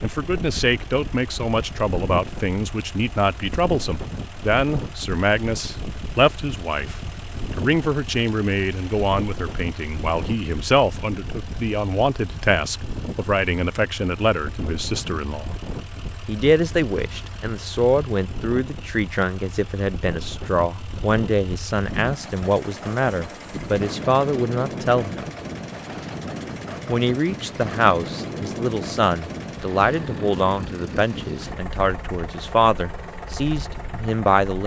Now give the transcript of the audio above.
And for goodness sake, don't make so much trouble about things which need not be troublesome. Then Sir Magnus left his wife to ring for her chambermaid and go on with her painting, while he himself undertook the unwanted task of writing an affectionate letter to his sister-in-law. He did as they wished, and the sword went through the tree trunk as if it had been a straw. One day his son asked him what was the matter, but his father would not tell him. When he reached the house, his little son, delighted to hold on to the benches and totter towards his father, seized him by the